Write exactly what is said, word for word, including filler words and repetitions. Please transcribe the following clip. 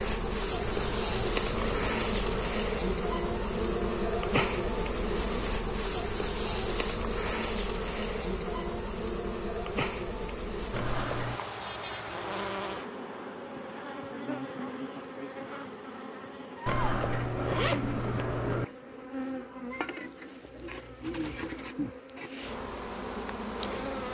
(no speech)